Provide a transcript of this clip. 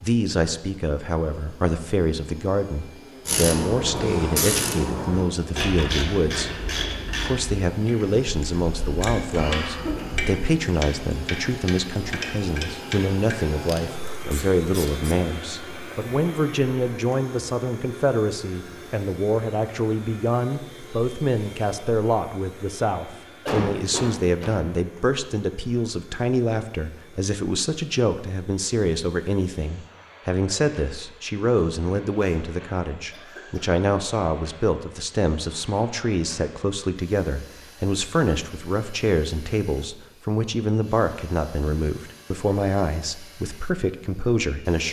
These I speak of, however, are the fairies of the garden. They are more staid and educated than those of the fields or woods. Of course, they have near relations amongst the wildflowers. They patronize them, they treat them as country cousins, who know nothing of life and very little of manners. But when Virginia joined the Southern Confederacy and the war had actually begun, both men cast their lot with the South. Only as soon as they have done, they burst into peals of tiny laughter, as if it was such a joke to have been serious over anything. Having said this, she rose and led the way into the cottage, which I now saw was built of the stems of small trees set closely together, and was furnished with rough chairs and tables, from which even the bark had not been removed. Before my eyes, with perfect composure and assurance,